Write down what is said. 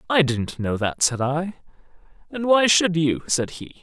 "I didn't know that," said I. "And why should you?" said he.